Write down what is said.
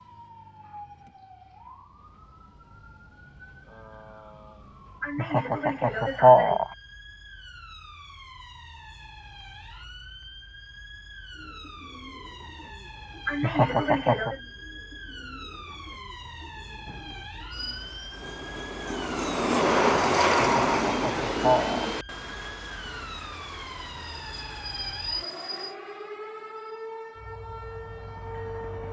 (no speech)